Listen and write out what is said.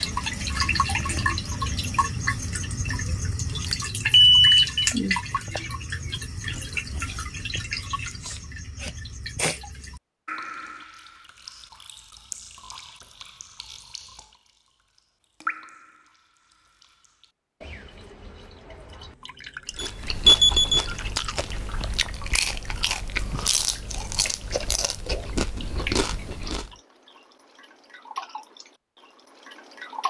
(no speech)